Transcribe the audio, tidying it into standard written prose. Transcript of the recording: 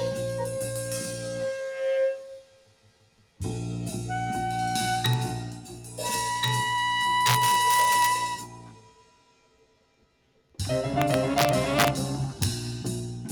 (no speech)